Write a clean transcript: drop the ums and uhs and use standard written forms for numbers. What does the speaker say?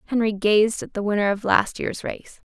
Henry gazed at the winner of last year's race.